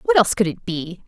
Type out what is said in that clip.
What else could it be?